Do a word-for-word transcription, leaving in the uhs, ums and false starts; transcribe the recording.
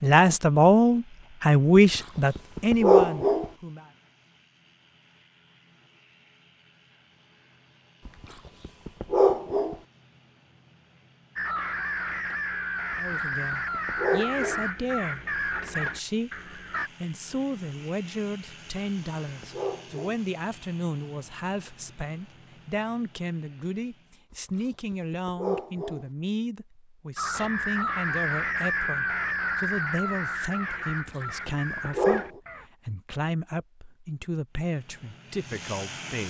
Last of all, I wish that anyone who ma- Oh, the girl. Yes, I dare, said she, and so they wagered ten dollars. So when the afternoon was half spent, down came the goody, sneaking along into the mead with something under her apron. So the devil thanked him for his kind offer, and climbed up into the pear tree. Difficult thing.